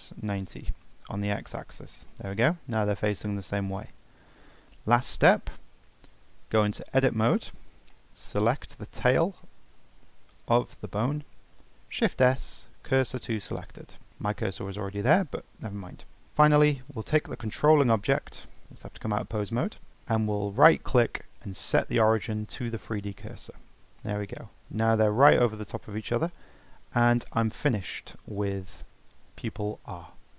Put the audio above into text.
90 on the x-axis. There we go. Now they're facing the same way. Last step, go into edit mode, select the tail of the bone, Shift S, cursor to selected. My cursor was already there, but never mind. Finally, we'll take the controlling object, let's have to come out of pose mode, and we'll right click and set the origin to the 3D cursor. There we go. Now they're right over the top of each other, and I'm finished with pupil R.